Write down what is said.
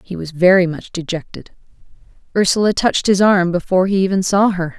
He was very much dejected. Ursula touched his arm before he even saw her.